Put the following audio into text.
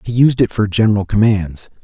He used it for general commands,